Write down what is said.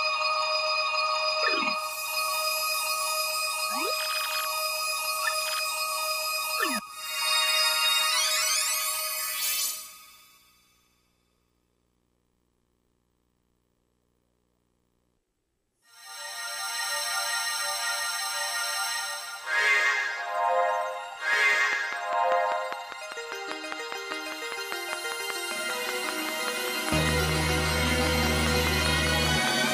(no speech)